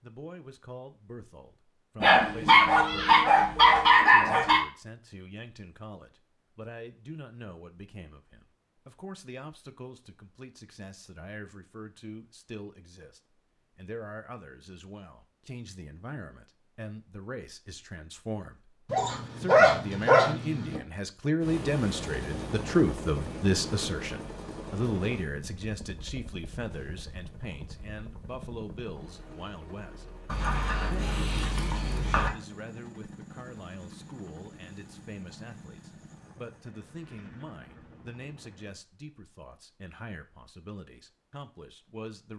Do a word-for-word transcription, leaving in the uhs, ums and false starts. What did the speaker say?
The boy was called Berthold, from the place he was sent to Yankton College, but I do not know what became of him. Of course, the obstacles to complete success that I have referred to still exist, and there are others as well. Change the environment, and the race is transformed. Certainly, the American Indian has clearly demonstrated the truth of this assertion. A little later, it suggested chiefly feathers and paint and Buffalo Bill's Wild West. Is rather with the Carlisle School and its famous athletes, but to the thinking mind, the name suggests deeper thoughts and higher possibilities. Accomplished was the